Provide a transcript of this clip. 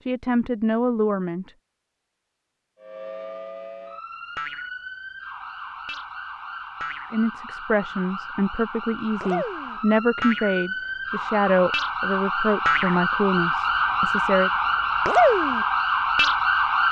She attempted no allurement. In its expressions, and perfectly easy, never conveyed the shadow of a reproach for my coolness. Necessary.